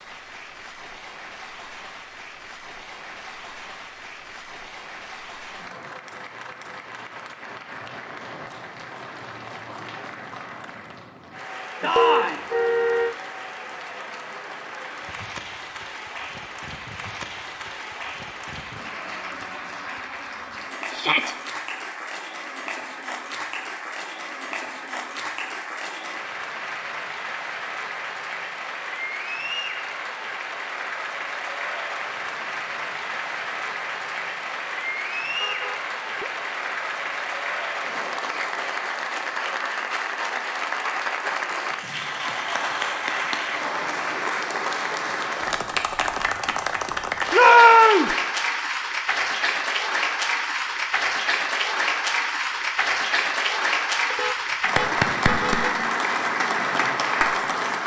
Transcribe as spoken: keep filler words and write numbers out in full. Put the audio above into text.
Die! Shit!